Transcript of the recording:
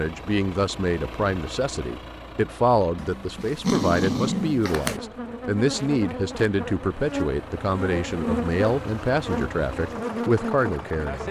being thus made a prime necessity, it followed that the space provided must be utilized, and this need has tended to perpetuate the combination of mail and passenger traffic with cargo carrying.